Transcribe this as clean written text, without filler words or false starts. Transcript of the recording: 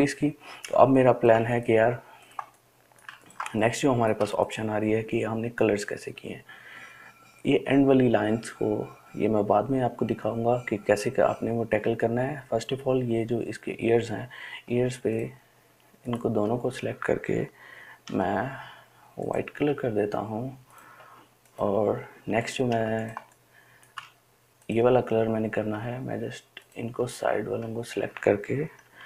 इसकी। तो अब मेरा प्लान है कि यार नेक्स्ट जो हमारे पास ऑप्शन आ रही है कि हमने कलर्स कैसे किए हैं। ये एंड वाली लाइंस को ये मैं बाद में आपको दिखाऊंगा कि कैसे आपने वो टैकल करना है। फर्स्ट ऑफ ऑल ये जो इसके ईयर्स हैं, ईयर्स पे इनको दोनों को सिलेक्ट करके मैं वाइट कलर कर देता हूँ। और नेक्स्ट जो मैं ये वाला कलर मैंने करना है, मैं जस्ट इनको साइड वालों को सिलेक्ट करके